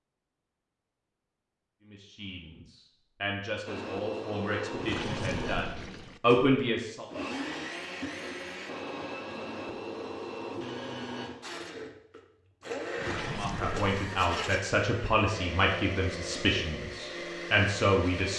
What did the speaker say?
Machines, and just as all former expeditions had done, opened the assault. Marker pointed out that such a policy might give them suspicions, and so we decided